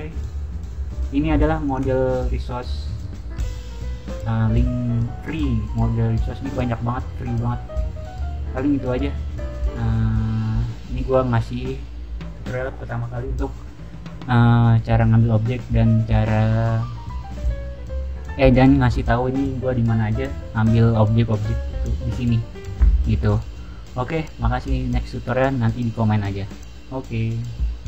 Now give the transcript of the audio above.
Ini adalah model resource link free. Model resource ini banyak banget, free banget. Paling itu aja. Ini gua ngasih tutorial pertama kali untuk cara ngambil objek dan cara dan ngasih tahu ini gua di mana aja ngambil objek-objek itu di sini gitu. Oke, makasih. Next tutorial nanti di komen aja. Oke.